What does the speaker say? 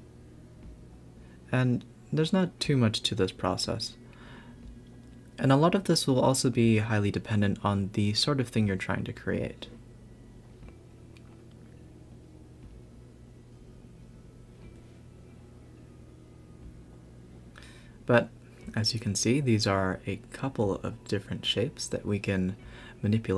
And there's not too much to this process. And a lot of this will also be highly dependent on the sort of thing you're trying to create. But as you can see, these are a couple of different shapes that we can manipulate